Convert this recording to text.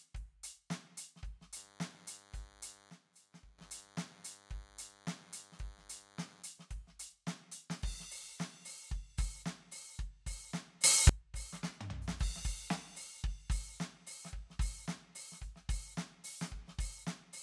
(no speech)